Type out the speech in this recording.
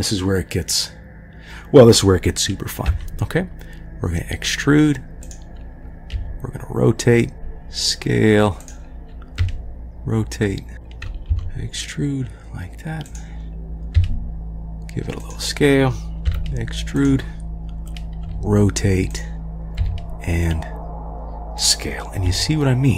This is where it gets, well, this is where it gets super fun. Okay, we're going to extrude, we're going to rotate, scale, rotate, extrude like that, give it a little scale, extrude, rotate, and scale. And you see what I mean.